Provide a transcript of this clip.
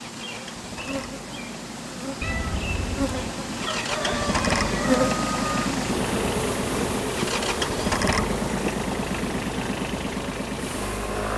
(no speech)